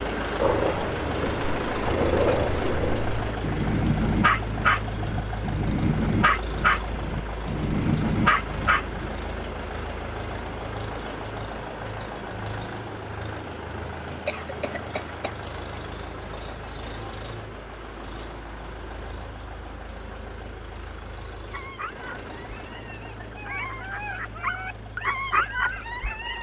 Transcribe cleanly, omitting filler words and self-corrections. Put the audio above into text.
(no speech)